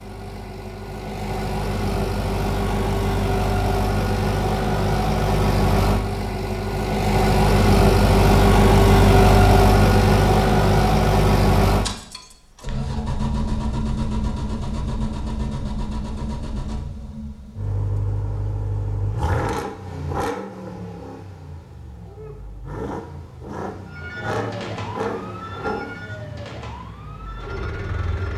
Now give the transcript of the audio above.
(no speech)